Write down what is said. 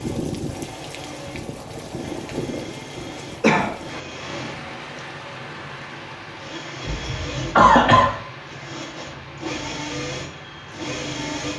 (no speech)